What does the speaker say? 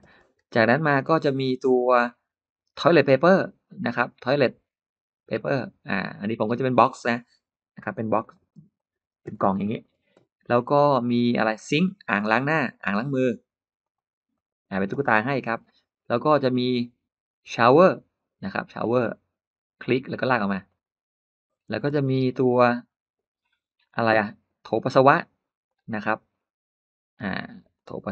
จากนั้นมาก็จะมีตัว toilet paper นะครับ toilet paper อันนี้ผมก็จะเป็นบ็อกซ์นะครับเป็นบ็อกซ์เป็นกล่องอย่างนี้แล้วก็มีอะไรซิงค์อ่างล้างหน้าอ่างล้างมือเป็นตุ๊กตาให้ครับแล้วก็จะมีชาวเวอร์นะครับชาวเวอร์คลิกแล้วก็ลากออกมาแล้วก็จะมีตัวอะไรโถปัสสาวะนะครับโถปัส